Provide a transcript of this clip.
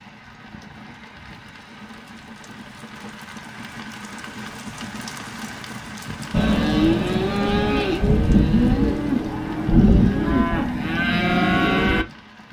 (no speech)